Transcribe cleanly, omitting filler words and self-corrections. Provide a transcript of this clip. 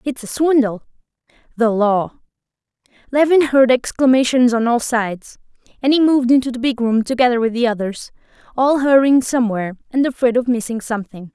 It's a swindle. The law. Levin heard exclamations on all sides, and he moved into the big room together with the others, all hurrying somewhere and afraid of missing something.